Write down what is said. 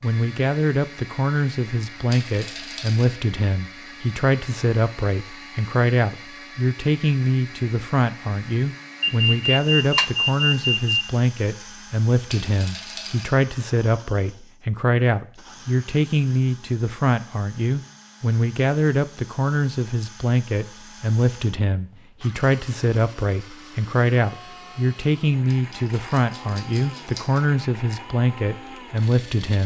When we gathered up the corners of his blanket and lifted him, he tried to sit upright and cried out, "You're taking me to the front, aren't you?" When we gathered up the corners of his blanket and lifted him, he tried to sit upright and cried out, "You're taking me to the front, aren't you?" When we gathered up the corners of his blanket and lifted him, he tried to sit upright and cried out, "You're taking me to the front, aren't you?" The corners of his blanket and lifted him.